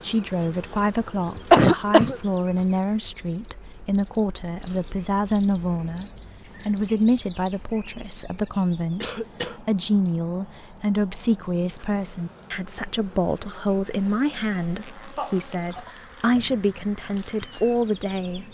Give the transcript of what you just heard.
She drove at 5 o'clock to a high floor in a narrow street in the quarter of the Piazza Navona, and was admitted by the portress of the convent, a genial and obsequious person. "Had such a ball to hold in my hand," he said, "I should be contented all the day."